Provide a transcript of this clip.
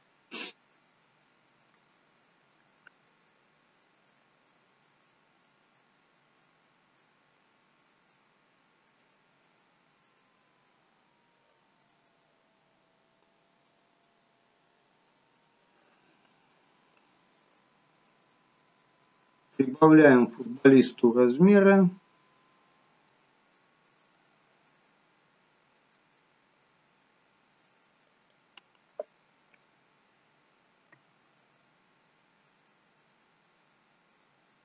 Прибавляем футболисту размера.